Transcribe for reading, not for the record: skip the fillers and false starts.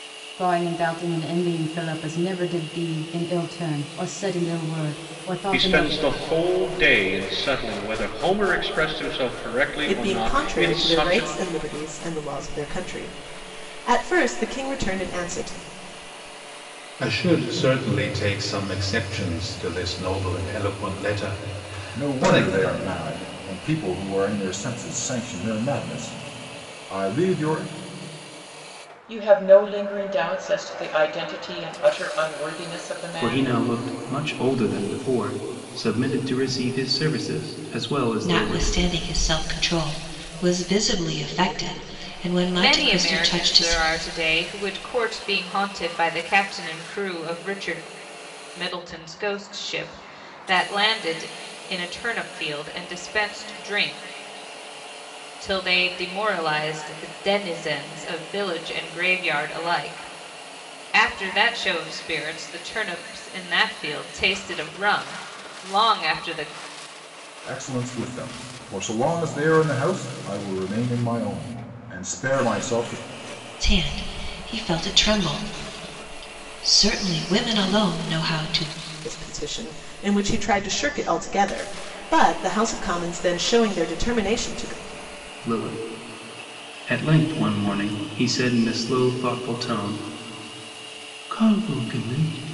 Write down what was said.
Pawing and doubting and envying Philip as never did be in ill turn, or said an ill word, or thought. He spends the whole day in settling whether Homer expressed himself correctly or not. It being contrary to their rights and liberties and the laws of their country. At first the king returned and answered, I should certainly take some exceptions to this noble and eloquent letter. No wonder they are mad, and people who are in their senses sanction their madness. I read your... You have no lingering doubts as to the identity and utter unworthiness of the man? For he now looked much older than before, submitted to receive his services, as well as... Notwithstanding his self-control, was visibly affected, and when Monte Cristo touched his... there are today who would court being haunted by the captain and crew of Richard Middleton's ghost ship that landed in a turnip field and dispensed drink till they demoralized the denizens of village and graveyard alike. After that show of spirits, the turnips in that field tasted of rum, long after the... Excellence with them, for so long as they are in the house, I will remain in my own, and spare myself his hand. He felt it tremble. Certainly women alone know how to... This petition, in which he tried to shirk it altogether, but the House of Commons then showing their determination to... Lilith. At length one morning he said in a slow, thoughtful tone, Call Vulcan.